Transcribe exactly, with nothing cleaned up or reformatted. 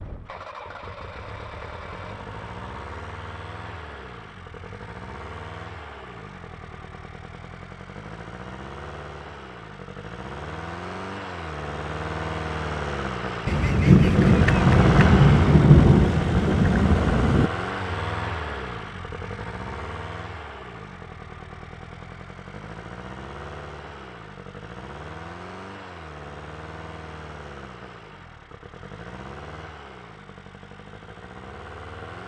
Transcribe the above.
(no speech)